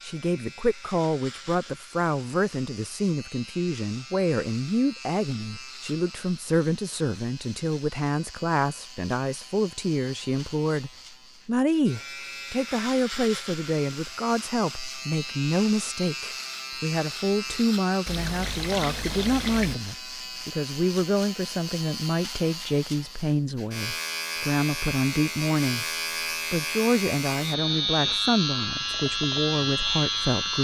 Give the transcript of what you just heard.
She gave the quick call which brought the Frau Wirthin to the scene of confusion, where, in mute agony, she looked from servant to servant until, with hands clasped and eyes full of tears, she implored, "Marie, take the higher place for the day, and with God's help, make no mistake." We had a full 2.5 miles to walk, but did not mind that, because we were going for something that might take Jakie's pains away. Grandma put on deep mourning, but Georgia and I had only black sunbonnets, which we wore with heartfelt grief.